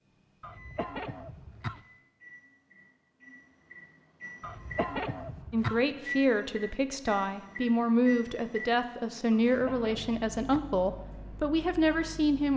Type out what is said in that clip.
In great fear to the pigsty, be more moved at the death of so near a relation as an uncle, but we have never seen him